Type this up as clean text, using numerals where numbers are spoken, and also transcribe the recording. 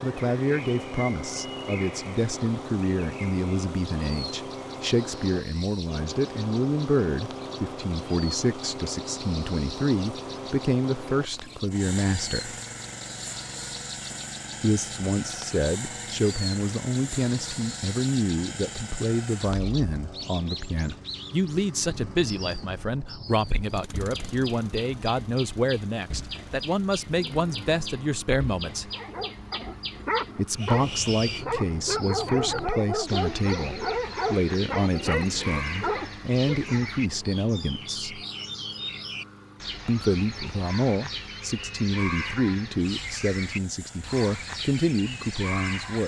The clavier gave promise of its destined career in the Elizabethan age. Shakespeare immortalized it, and William Byrd, 1546 to 1623, became the first clavier master. Liszt once said Chopin was the only pianist he ever knew that could play the violin on the piano. You lead such a busy life, my friend, romping about Europe, here one day, God knows where the next, that one must make one's best of your spare moments. Its box-like case was first placed on a table, later on its own stand, and increased in elegance. Philippe Rameau, 1683 to 1764, continued Couperin's work.